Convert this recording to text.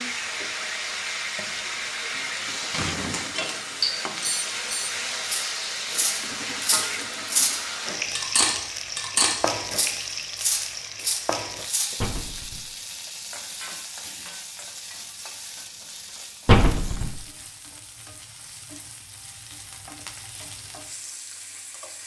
(no speech)